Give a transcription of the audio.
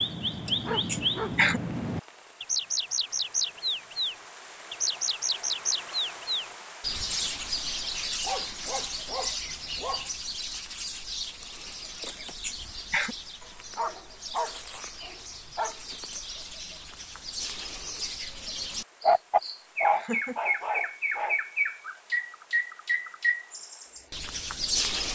(no speech)